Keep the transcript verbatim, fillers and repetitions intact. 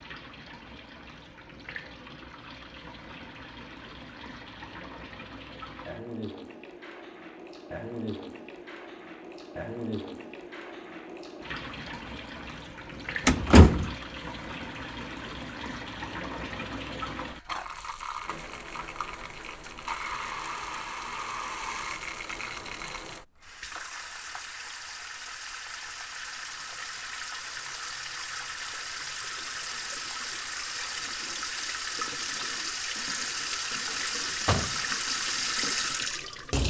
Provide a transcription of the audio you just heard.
(no speech)